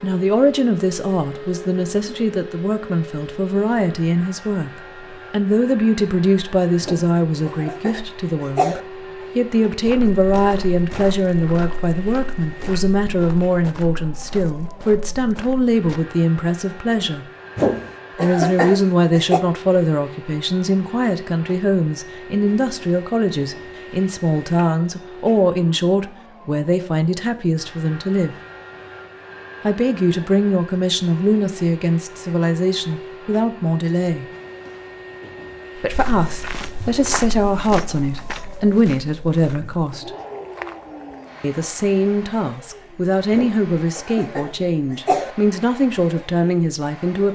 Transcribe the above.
Now the origin of this art was the necessity that the workman felt for variety in his work. And though the beauty produced by this desire was a great gift to the world, yet the obtaining variety and pleasure in the work by the workman was a matter of more importance still, for it stamped all labour with the impress of pleasure. There is no reason why they should not follow their occupations in quiet country homes, in industrial colleges, in small towns, or, in short, where they find it happiest for them to live. I beg you to bring your commission of lunacy against civilization without more delay. But for us, let us set our hearts on it, and win it at whatever cost. The same task, without any hope of escape or change, means nothing short of turning his life into a